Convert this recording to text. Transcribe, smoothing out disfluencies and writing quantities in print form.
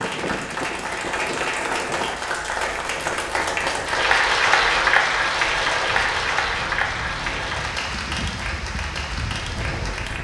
(no speech)